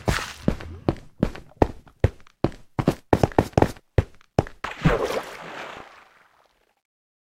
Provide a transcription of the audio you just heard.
(no speech)